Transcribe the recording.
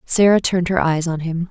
Sarah turned her eyes on him.